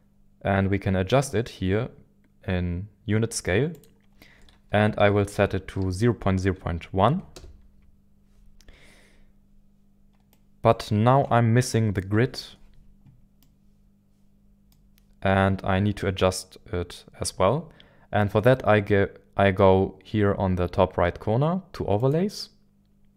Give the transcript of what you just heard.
And we can adjust it here in unit scale. And I will set it to 0.0.1. But now I'm missing the grid. And I need to adjust it as well. And for that I go here on the top right corner to overlays.